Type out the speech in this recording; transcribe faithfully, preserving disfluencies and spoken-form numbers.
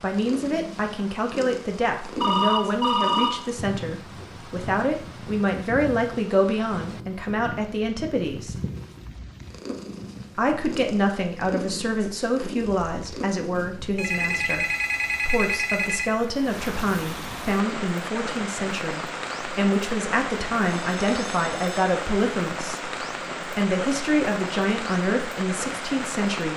By means of it, I can calculate the depth and know when we have reached the center. Without it, we might very likely go beyond and come out at the antipodes. I could get nothing out of a servant so feudalized, as it were, to his master. Ports of the skeleton of Trapani, found in the fourteenth century, and which was at the time identified as that of Polyphemus, and the history of the giant unearthed in the sixteenth century